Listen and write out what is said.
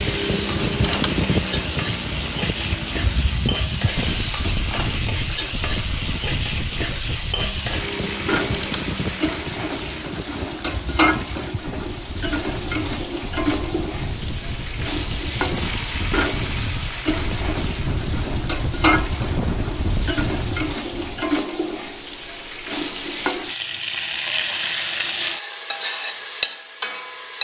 (no speech)